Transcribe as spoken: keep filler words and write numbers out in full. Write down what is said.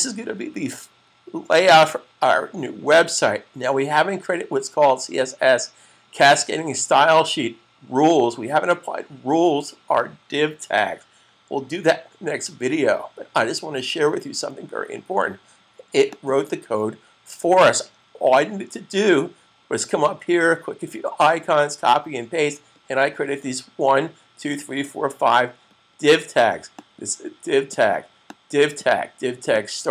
This is going to be the layout for our new website. Now, we haven't created what's called C S S cascading style sheet rules. We haven't applied rules or div tags. We'll do that in the next video, but I just want to share with you something very important. It wrote the code for us. All I needed to do was come up here, click a few icons, copy and paste, and I created these one, two, three, four, five div tags. This div tag, div tag, div tag start.